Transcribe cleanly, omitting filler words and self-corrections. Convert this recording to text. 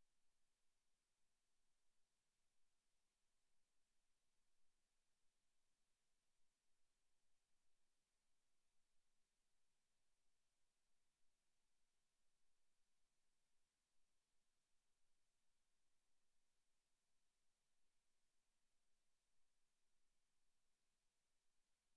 (no speech)